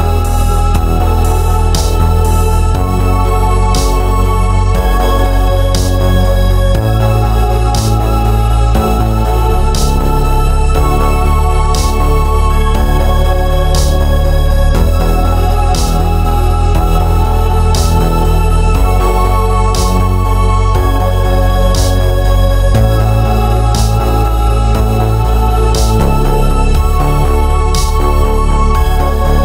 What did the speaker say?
(no speech)